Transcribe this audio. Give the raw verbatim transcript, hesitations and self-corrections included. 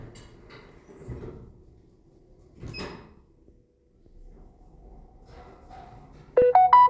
(no speech)